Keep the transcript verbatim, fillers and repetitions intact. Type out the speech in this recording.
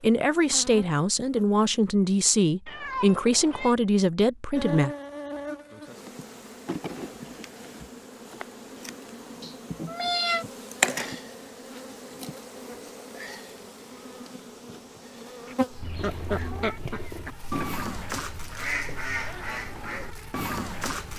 In every state house and in Washington, D C, increasing quantities of dead printed matter.